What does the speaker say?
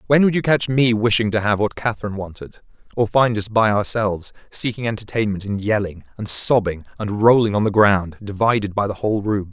When would you catch me wishing to have what Catherine wanted? Or find us by ourselves, seeking entertainment in yelling and sobbing and rolling on the ground, divided by the whole room?